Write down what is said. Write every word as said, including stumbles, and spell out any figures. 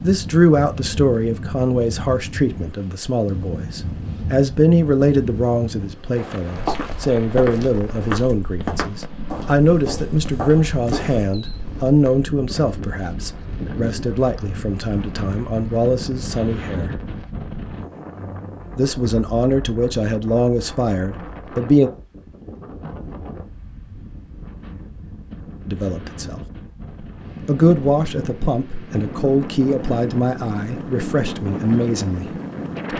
This drew out the story of Conway's harsh treatment of the smaller boys, as Benny related the wrongs of his playfellows, saying very little of his own grievances. I noticed that Mister Grimshaw's hand, unknown to himself perhaps, rested lightly from time to time on Wallace's sunny hair. This was an honor to which I had long aspired, but being developed itself. A good wash at the pump and a cold key applied to my eye refreshed me amazingly.